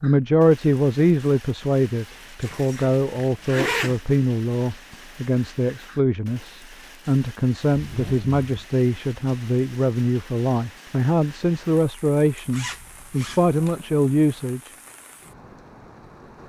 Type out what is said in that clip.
The majority was easily persuaded to forego all thoughts of a penal law against the exclusionists, and to consent that His Majesty should have the revenue for life. They had, since the Restoration, in spite of much ill usage,